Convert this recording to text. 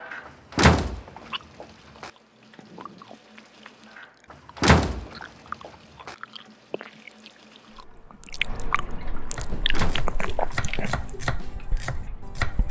(no speech)